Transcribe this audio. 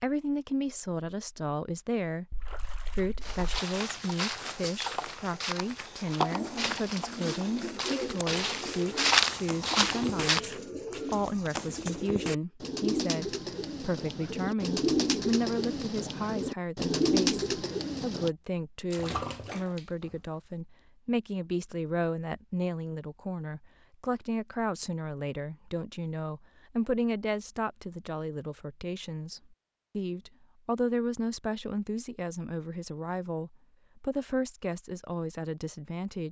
Everything that can be sold at a stall is there. Fruit, vegetables, meat, fish, crockery, tinware, children's clothing, cheap toys, boots, shoes, and sunbonnets, all in reckless confusion. He said, "Perfectly charming," but never lifted his eyes higher than her face. "A good thing, too," murmured Bertie Godolphin, "making a beastly row in that nailing little corner, collecting a crowd sooner or later, don't you know, and putting a dead stop to the jolly little flirtations." Although there was no special enthusiasm over his arrival, but the first guest is always at a disadvantage.